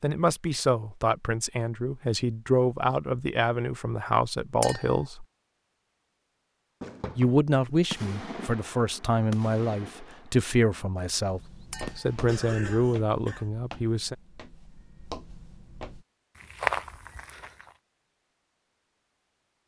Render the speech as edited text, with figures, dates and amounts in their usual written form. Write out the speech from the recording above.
Then it must be so, thought Prince Andrew, as he drove out of the avenue from the house at Bald Hills. "You would not wish me, for the first time in my life, to fear for myself," said Prince Andrew without looking up. He was saying,